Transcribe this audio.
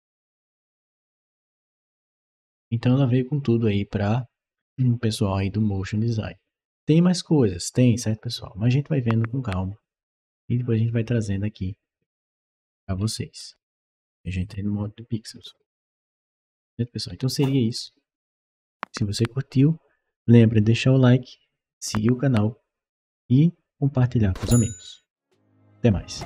Então ela veio com tudo aí para o pessoal aí do Motion Design. Tem mais coisas? Tem, certo, pessoal? Mas a gente vai vendo com calma. E depois a gente vai trazendo aqui para vocês. Eu já entrei no modo de pixels. Certo, pessoal? Então seria isso. Se você curtiu, lembre de deixar o like, seguir o canal e compartilhar com os amigos. Até mais.